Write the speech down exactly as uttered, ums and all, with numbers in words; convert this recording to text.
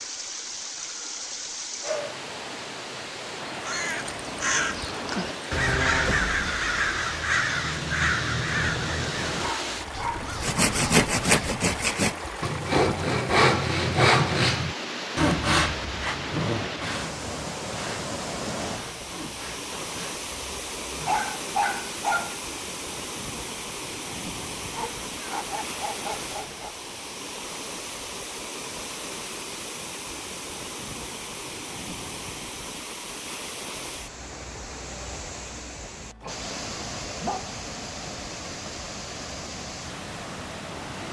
(no speech)